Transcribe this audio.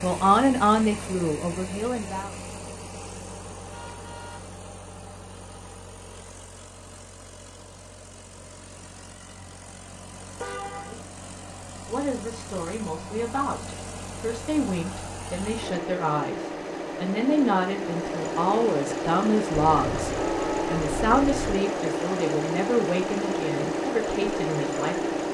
Well, on and on they flew, over hill and valley. What is this story mostly about? First they winked, then they shut their eyes, and then they nodded until all were as dumb as logs, and the sound asleep as though they would never waken again, never tasted in his lifetime.